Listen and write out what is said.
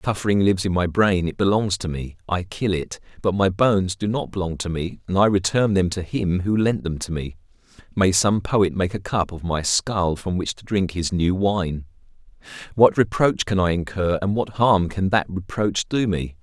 Suffering lives in my brain, it belongs to me, I kill it, but my bones do not belong to me, and I return them to him who lent them to me. May some poet make a cup of my skull from which to drink his new wine. What reproach can I incur, and what harm can that reproach do me?